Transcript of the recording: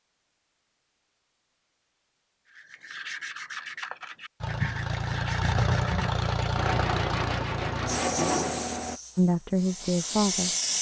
and after his dear father.